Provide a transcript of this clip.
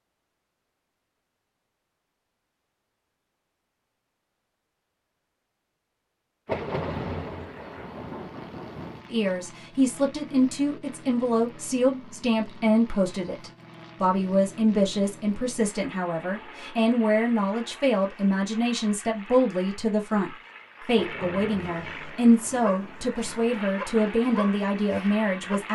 Ears. He slipped it into its envelope, sealed, stamped, and posted it. Bobby was ambitious and persistent, however, and where knowledge failed, imagination stepped boldly to the front, fate awaiting her, and so to persuade her to abandon the idea of marriage was